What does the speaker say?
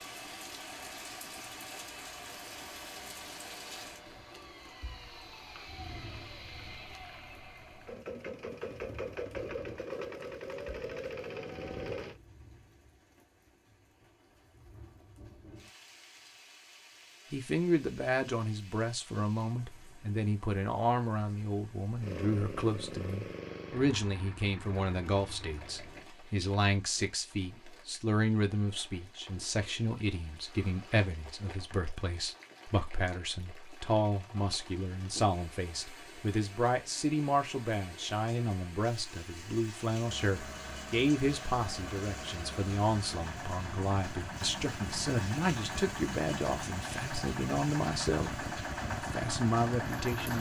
He fingered the badge on his breast for a moment, and then he put an arm around the old woman and drew her close to me. Originally he came from one of the Gulf states, his lank 6 feet, slurring rhythm of speech and sectional idioms giving evidence of his birthplace. Buck Patterson, tall, muscular, and solemn-faced, with his bright city marshal badge shining on the breast of his blue flannel shirt, gave his posse directions for the onslaught upon Calliope. It struck me suddenly. I just took your badge off and fastened it onto myself. I fastened my reputation